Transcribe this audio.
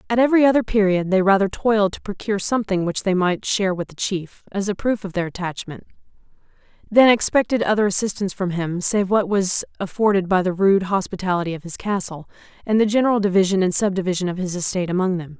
At every other period they rather toiled to procure something which they might share with the chief, as a proof of their attachment, than expected other assistance from him, save what was afforded by the rude hospitality of his castle, and the general division and subdivision of his estate among them.